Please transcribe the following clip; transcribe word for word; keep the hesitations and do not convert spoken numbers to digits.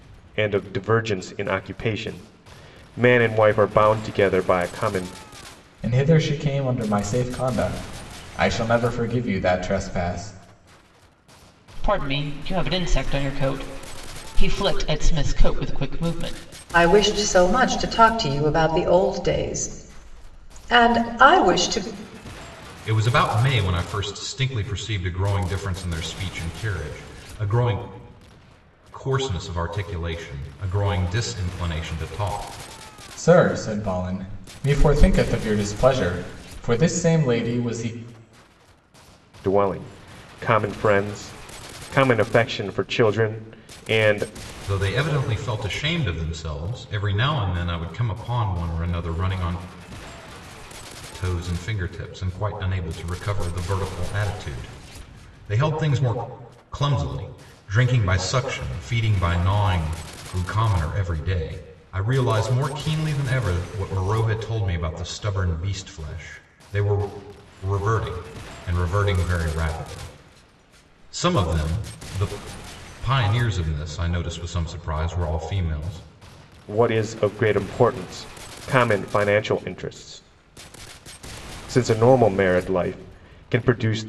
and of divergence in occupation. Man and wife are bound together by a common... And hither she came under my safe conduct. I shall never forgive you that trespass. Pardon me, you have an insect on your coat. He flicked at Smith's coat with a quick movement. I wished so much to talk to you about the old days. And I wish to... It was about May when I first distinctly perceived a growing difference in their speech and carriage, a growing coarseness of articulation, a growing disinclination to talk. Sir, said Balin, me forethinketh of your displeasure, for this same lady was the dwelling, common friends, common affection for children, and though they evidently felt ashamed of themselves, every now and then I would come upon one or another running on toes and fingertips and quite unable to recover the vertical attitude. They held things more clumsily. Drinking by suction, feeding by gnawing grew commoner every day. I realized more keenly than ever what Moreau had told me about the stubborn beast flesh. They were reverting, and reverting very rapidly. Some of them, the pioneers in this, I noticed with some surprise, were all females. What is of great importance? Common financial interests. Since a normal married life can produce